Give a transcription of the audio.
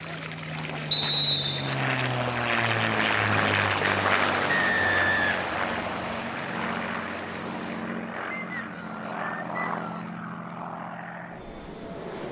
(no speech)